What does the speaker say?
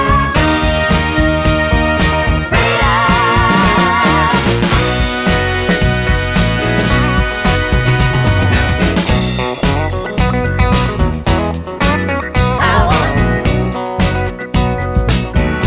(no speech)